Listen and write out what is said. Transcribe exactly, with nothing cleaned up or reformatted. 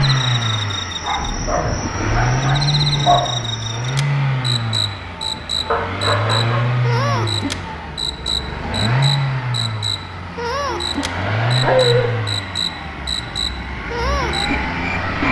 (no speech)